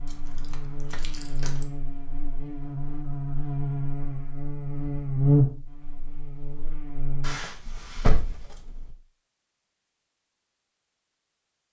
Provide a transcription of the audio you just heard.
(no speech)